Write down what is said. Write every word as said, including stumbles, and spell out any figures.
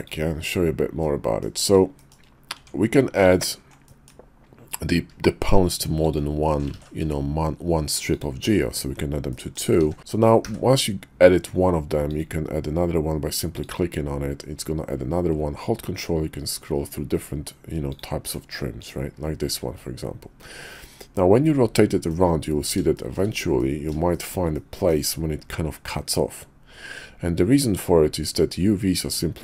Okay, I'll show you a bit more about it. So we can add the the pawns to more than one, you know, one, one strip of geo. So we can add them to two. So now once you edit one of them, you can add another one by simply clicking on it. It's gonna add another one. Hold control, you can scroll through different, you know, types of trims, right? Like this one, for example. Now when you rotate it around, you will see that eventually you might find a place when it kind of cuts off. And the reason for it is that U Vs are simply